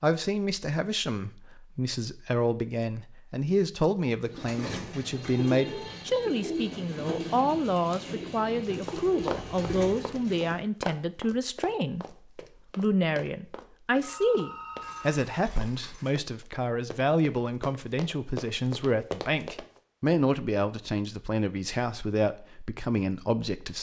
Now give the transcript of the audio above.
"I've seen Mr. Havisham," Mrs. Errol began, "and he has told me of the claims which have been made." "Generally speaking, though, all laws require the approval of those whom they are intended to restrain." Lunarian: "I see." As it happened, most of Kara's valuable and confidential possessions were at the bank. Man ought to be able to change the plan of his house without becoming an object of